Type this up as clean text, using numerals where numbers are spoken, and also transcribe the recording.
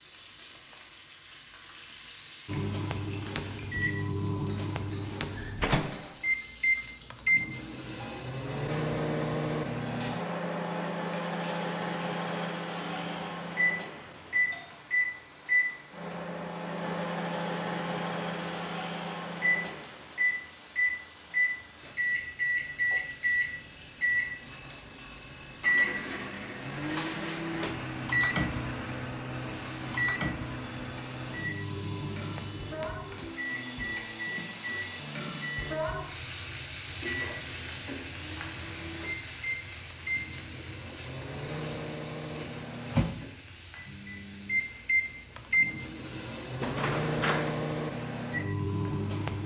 (no speech)